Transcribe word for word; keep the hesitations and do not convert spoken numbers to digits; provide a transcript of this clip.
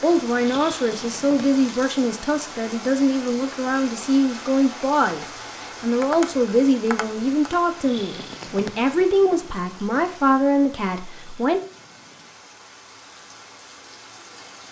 Old Rhinoceros is so busy brushing his tusk that he doesn't even look around to see who's going by. And they're all so busy they won't even talk to me. When everything was packed, my father and the cat went